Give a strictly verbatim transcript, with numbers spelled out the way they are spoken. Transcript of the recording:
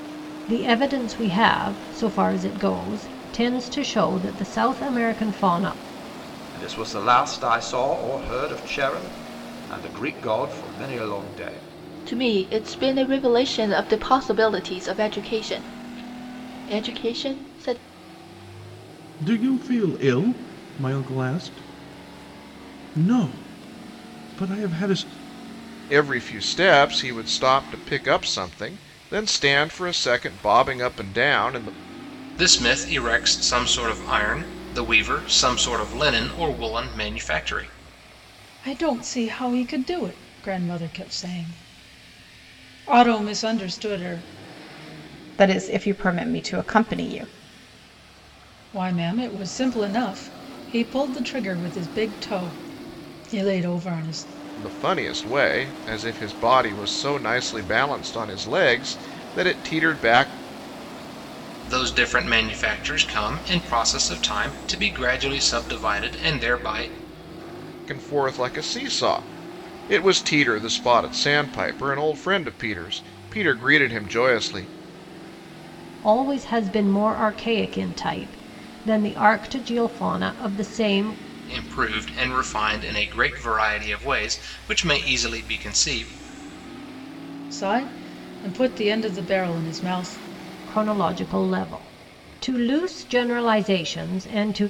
The evidence we have, so far as it goes, tends to show that the South American fauna... This was the last I saw or heard of Charon and the Greek god for many a long day. To me, it's been a revelation of the possibilities of education. Education, said... Do you feel ill? My uncle asked. No, but I have had a... Every few steps he would stop to pick up something, then stand for a second bobbing up and down in the... The smith erects some sort of iron, the weaver some sort of linen or woolen manufactory. I don't see how he could do it, Grandmother kept saying. Otto misunderstood her. That is, if you permit me to accompany you. Why, ma'am, it was simple enough. He pulled the trigger with his big toe. He laid over on his... The funniest way, as if his body was so nicely balanced on his legs that it teetered back. Those different manufactures come, in process of time, to be gradually subdivided and thereby... and forth like a seesaw. It was Teeter, the spotted sandpiper, an old friend of Peter's. Peter greeted him joyously. Always has been more archaic in type than the arctogeal fauna of the same... improved and refined in a great variety of ways, which may easily be conceived. Sighed, and put the end of the barrel in his mouth. Chronological level. To loose generalizations and to